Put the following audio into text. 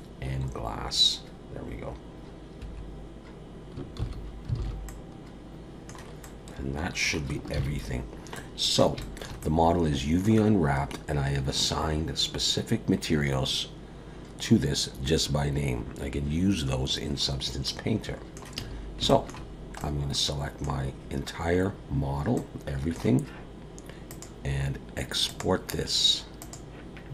and glass. There we go. And that should be everything. So the model is UV unwrapped, and I have assigned specific materials to this just by name. I can use those in Substance Painter. So I'm going to select my entire model, everything, and export this.